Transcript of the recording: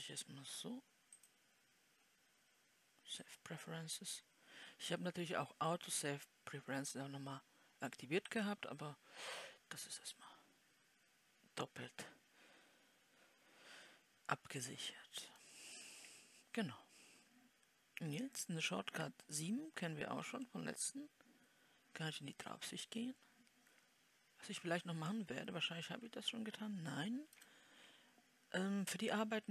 Сейчас mal so. Save Preferences. Ich habe natürlich auch Auto-Save Preferences auch nochmal aktiviert gehabt, aber das ist erstmal doppelt abgesichert. Genau. Und jetzt eine Shortcut 7 kennen wir auch schon vom letzten. Kann ich in die Draufsicht gehen. Was ich vielleicht noch machen werde, wahrscheinlich habe ich das schon getan. Nein. Für die Arbeit